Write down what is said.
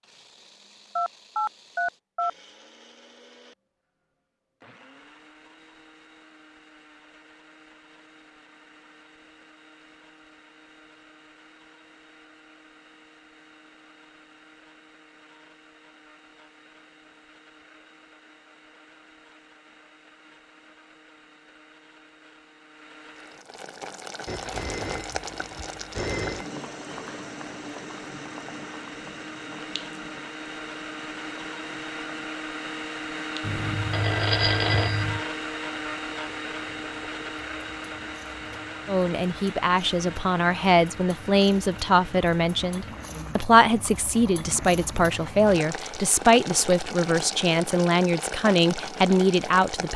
And heap ashes upon our heads when the flames of Tophet are mentioned. The plot had succeeded despite its partial failure, despite the swift reverse chance and Lanyard's cunning had meted out to the